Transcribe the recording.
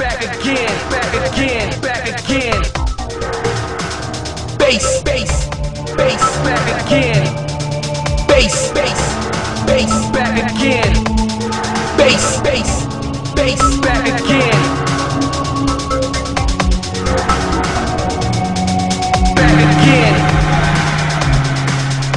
Back again, back again, back again. Bass, bass, bass, back again. Bass, bass, bass, back again. Bass, bass, bass, back again. Back again.